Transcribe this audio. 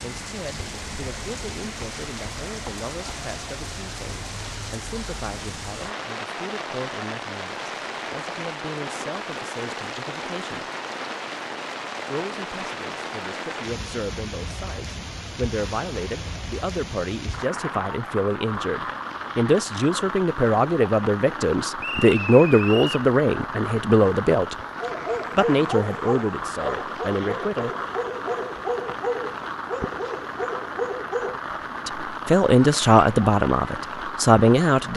Instead, it will give the importer the method with the lowest test of the keychain, and simplifies the pattern with the speed of code in mathematics, basically being itself at the same stage of computation. Rules and precedents can be strictly observed on both sides. When they are violated, the other party is justified in feeling injured. In thus usurping the prerogative of their victims, they ignore the rules of the ring and hit below the belt. But nature had ordered it so, and in requital, fell into Shaw at the bottom of it, sobbing out